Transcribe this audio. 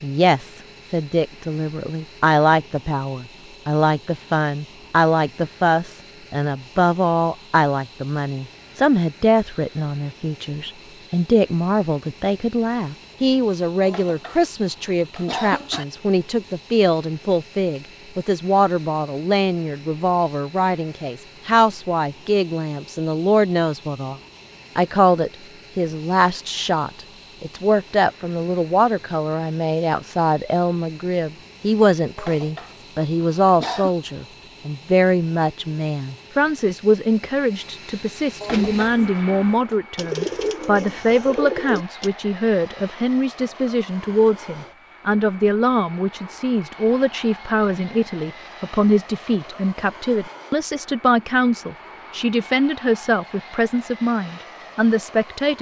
"Yes," said Dick deliberately. "I like the power. I like the fun. I like the fuss. And above all, I like the money." Some had death written on their features, and Dick marveled that they could laugh. He was a regular Christmas tree of contraptions when he took the field in full fig, with his water bottle, lanyard, revolver, riding case, housewife, gig lamps, and the Lord knows what all. I called it his last shot. It's worked up from the little watercolor I made outside El Maghrib. He wasn't pretty, but he was all soldier and very much man. Francis was encouraged to persist in demanding more moderate terms by the favourable accounts which he heard of Henry's disposition towards him, and of the alarm which had seized all the chief powers in Italy upon his defeat and captivity. Assisted by counsel, she defended herself with presence of mind, and the spectators